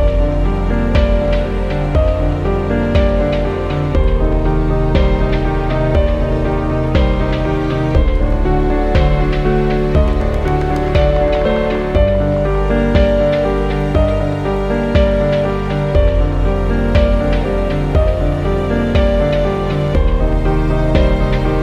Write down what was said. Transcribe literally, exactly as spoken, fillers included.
(no speech)